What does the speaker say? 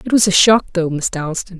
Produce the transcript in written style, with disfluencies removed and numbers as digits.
It was a shock, though, Mr. Alston.